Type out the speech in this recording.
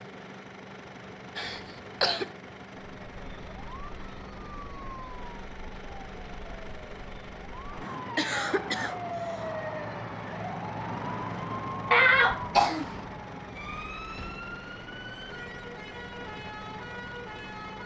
(no speech)